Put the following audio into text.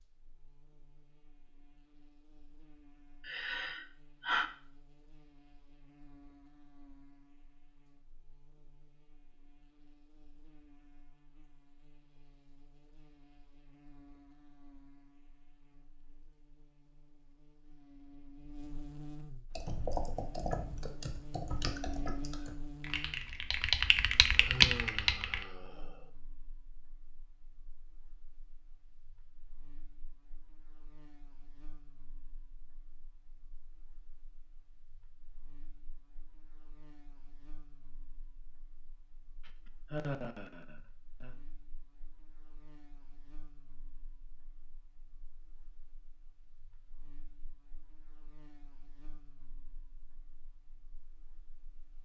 (no speech)